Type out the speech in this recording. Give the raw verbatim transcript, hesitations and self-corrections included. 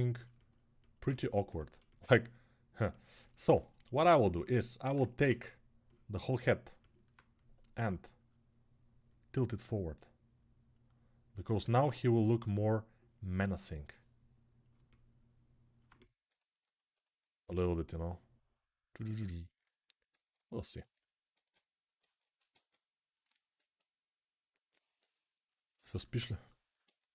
pretty awkward. Like, huh. So what I will do is I will take the whole head and tilt it forward, because now he will look more menacing. A little bit, you know. We'll see. Suspicious.